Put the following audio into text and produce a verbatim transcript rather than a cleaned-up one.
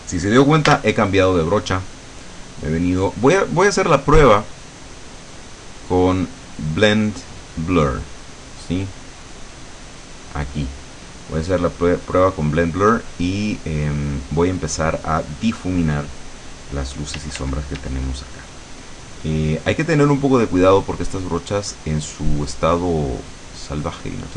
Si se dio cuenta, he cambiado de brocha. He venido, voy a, voy a hacer la prueba con Blend Blur, ¿sí? Aquí voy a hacer la prueba con Blend Blur y eh, voy a empezar a difuminar las luces y sombras que tenemos acá. Eh, hay que tener un poco de cuidado porque estas brochas en su estado salvaje y natural